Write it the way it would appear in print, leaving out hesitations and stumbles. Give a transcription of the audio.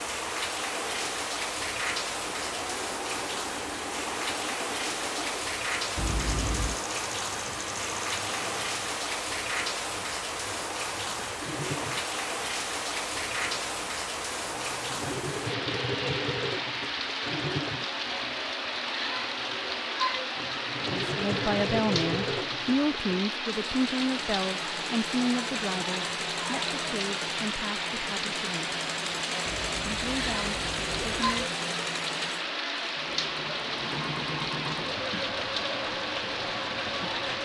By a bellman, mule teams with a tinkling of bells and singing of the drivers met the stage and passed the cottage ranch. And through down,